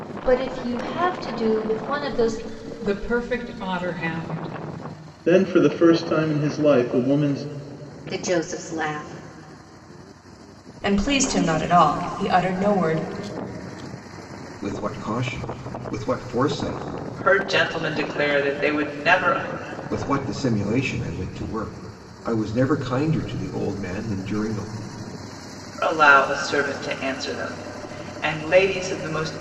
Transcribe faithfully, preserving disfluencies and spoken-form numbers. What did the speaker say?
But if you have to do with one of those... The perfect otter hound. Then for the first time in his life, a woman's... The Joseph's laugh. And pleased him not at all. He uttered no word. With what caution? With what foresight? Heard gentlemen declare that they would never... With what dissimulation I went to work. I was never kinder to the old man than during the... Allow a servant to answer them. And ladies of the most